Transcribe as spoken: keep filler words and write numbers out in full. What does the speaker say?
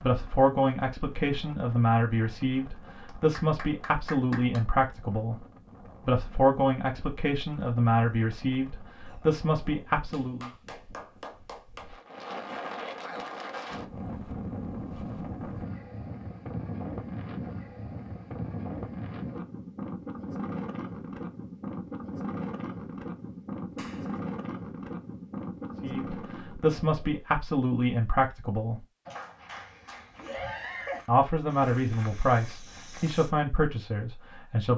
the foregoing explication of the matter be received, this must be absolutely impracticable. But if the foregoing explication of the matter be received, this must be absolutely... This must be absolutely impracticable. Offers them at a reasonable price, he shall find purchasers, and shall